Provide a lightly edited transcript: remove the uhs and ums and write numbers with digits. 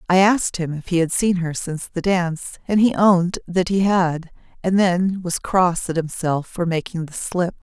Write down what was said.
I asked him if he had seen her since the dance, and he owned that he had, and then was cross at himself for making the slip.